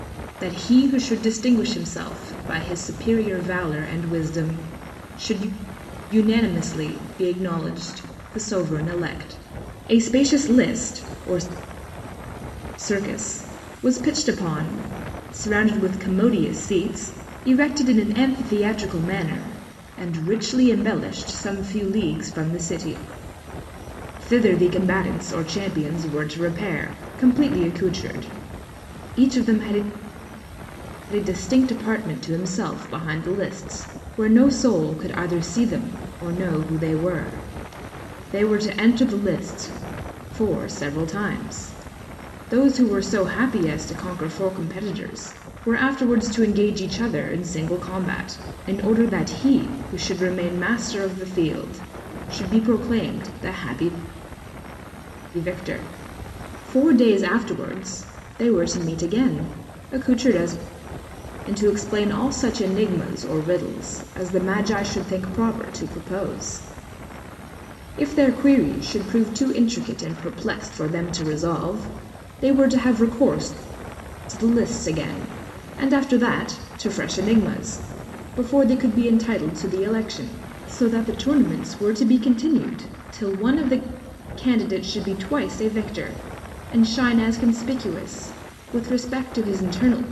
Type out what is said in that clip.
that he who should distinguish himself by his superior valor and wisdom should unanimously be acknowledged the sovereign-elect. A spacious list, or circus, was pitched upon, surrounded with commodious seats, erected in an amphitheatrical manner, and richly embellished some few leagues from the city. Thither the combatants or champions were to repair, completely accoutred. Each of them had a distinct apartment to himself behind the lists, where no soul could either see them or know who they were. They were to enter the lists for several times. Those who were so happy as to conquer 4 competitors were afterwards to engage each other in single combat, in order that he who should remain master of the field should be proclaimed the happy victor. 4 days afterwards, they were to meet again, accoutred as and to explain all such enigmas or riddles as the Magi should think proper to propose. If their queries should prove too intricate and perplexed for them to resolve, they were to have recourse to the lists again, and after that to fresh enigmas, before they could be entitled to the election, so that the tournaments were to be continued till one of the candidates should be twice a victor, and shine as conspicuous with respect to his internal